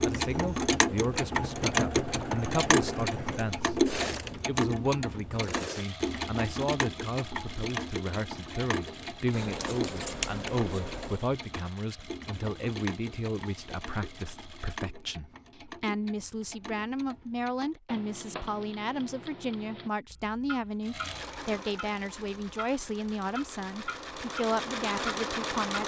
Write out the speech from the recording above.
At a signal, the orchestra struck up, and the couple started to dance. It was a wonderfully colourful scene, and I saw that Carl proposed to rehearse it thoroughly, doing it over and over without the cameras until every detail reached a practiced perfection. And Miss Lucy Branham of Maryland and Mrs. Pauline Adams of Virginia marched down the avenue, their gay banners waving joyously in the autumn sun, to fill up the gap of the two comrades'